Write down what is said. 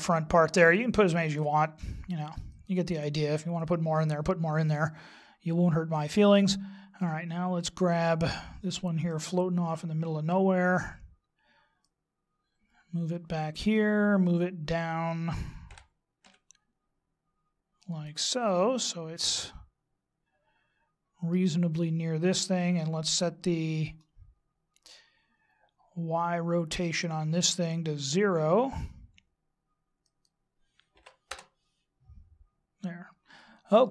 front part there. You can put as many as you want. You know, you get the idea. If you want to put more in there, put more in there. You won't hurt my feelings. All right, now let's grab this one here floating off in the middle of nowhere. Move it back here, move it down like so. So it's reasonably near this thing. And let's set the Y rotation on this thing to 0. There.